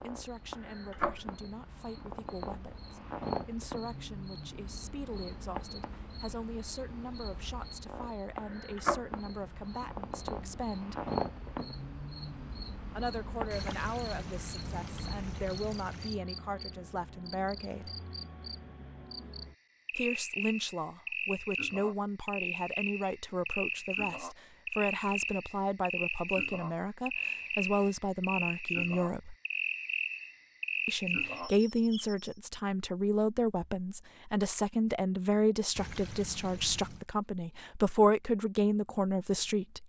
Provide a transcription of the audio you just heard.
Insurrection and repression do not fight with equal weapons. Insurrection, which is speedily exhausted, has only a certain number of shots to fire and a certain number of combatants to expend. Another quarter of an hour of this success, and there will not be any cartridges left in the barricade. Fierce lynch law, with which no one party had any right to reproach the rest, for it has been applied by the Republic in America, as well as by the monarchy in Europe, gave the insurgents time to reload their weapons, and a second and very destructive discharge struck the company before it could regain the corner of the street.